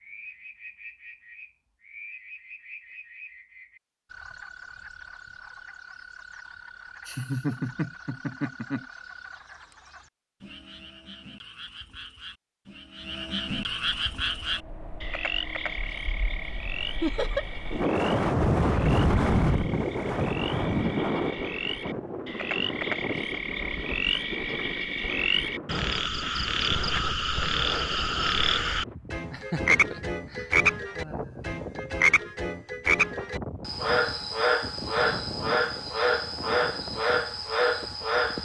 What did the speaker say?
(no speech)